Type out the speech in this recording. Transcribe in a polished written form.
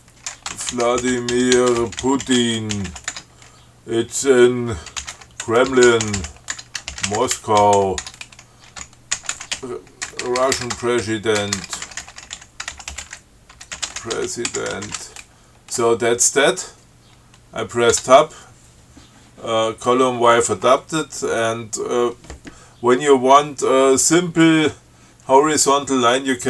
Vladimir Putin. It's in Kremlin, Moscow. Russian president. So that's that. I press tab. Column wife adapted, and when you want a simple horizontal line, you can